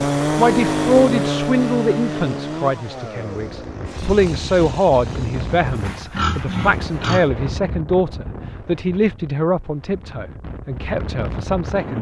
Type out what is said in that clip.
"My defrauded, swindled infant!" cried Mr. Kenwigs, pulling so hard in his vehemence at the flaxen tail of his second daughter that he lifted her up on tiptoe and kept her for some seconds